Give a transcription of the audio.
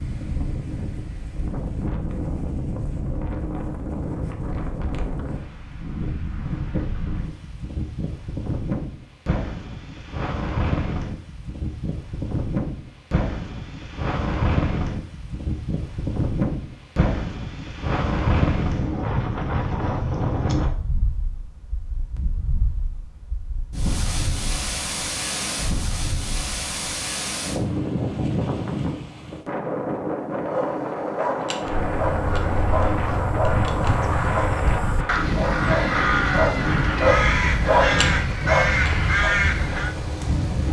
(no speech)